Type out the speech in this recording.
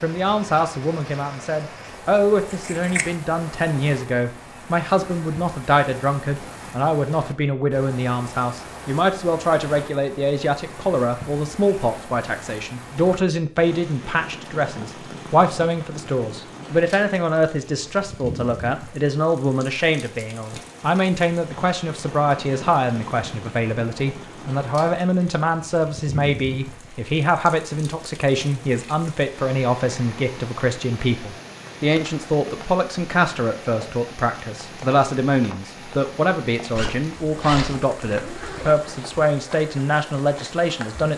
From the almshouse, a woman came out and said, "Oh, if this had only been done 10 years ago, my husband would not have died a drunkard, and I would not have been a widow in the almshouse." You might as well try to regulate the Asiatic cholera or the smallpox by taxation. Daughters in faded and patched dresses. Wife sewing for the stores. But if anything on earth is distressful to look at, it is an old woman ashamed of being old. I maintain that the question of sobriety is higher than the question of availability, and that however eminent a man's services may be, if he have habits of intoxication, he is unfit for any office and gift of a Christian people. The ancients thought that Pollux and Castor at first taught the practice, to the Lacedaemonians, but whatever be its origin, all crimes have adopted it. The purpose of swaying state and national legislation has done its